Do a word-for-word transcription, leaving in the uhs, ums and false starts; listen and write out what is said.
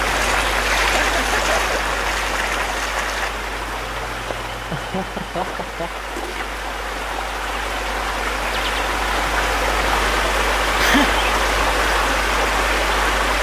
(no speech)